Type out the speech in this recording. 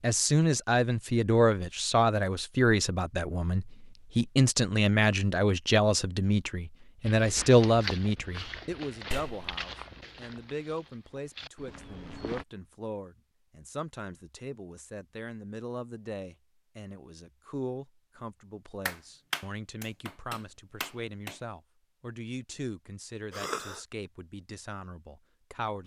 As soon as Ivan Fyodorovich saw that I was furious about that woman, he instantly imagined I was jealous of Dmitri, and that I still loved Dmitri. It was a double house, and the big open place betwixt them was roofed and floored, and sometimes the table was set there in the middle of the day, and it was a cool, comfortable place. Morning to make you promise to persuade him yourself, or do you too consider that to escape would be dishonorable, cowardly?